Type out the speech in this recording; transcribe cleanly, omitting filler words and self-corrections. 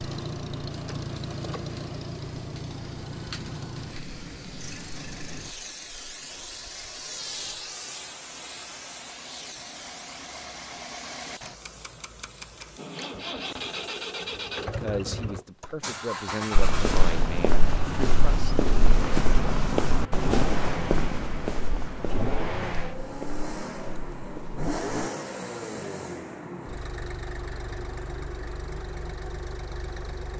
Because he was the perfect representative of the divine man.